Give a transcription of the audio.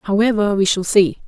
However, we shall see.